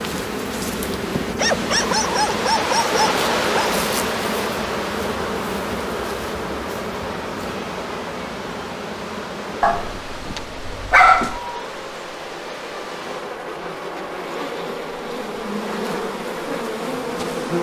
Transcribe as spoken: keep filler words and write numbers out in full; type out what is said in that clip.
(no speech)